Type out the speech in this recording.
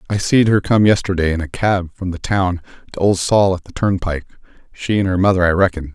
I seed her come yesterday in a cab from the town to Old Saul at the turnpike. She and her mother, I reckon.